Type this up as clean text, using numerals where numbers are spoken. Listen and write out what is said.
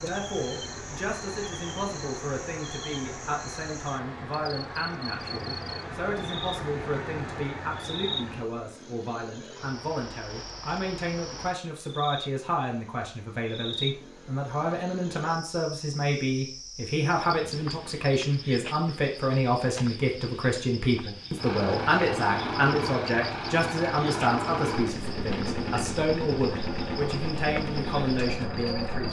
Therefore, just as it is impossible for a thing to be at the same time violent and natural, so it is impossible for a thing to be absolutely coerced or violent and voluntary. I maintain that the question of sobriety is higher than the question of availability, and that however eminent a man's services may be, if he have habits of intoxication, he is unfit for any office in the gift of a Christian people. The will, and its act, and its object, just as it understands other species of things, as stone or wood, which are contained in the common notion of being free.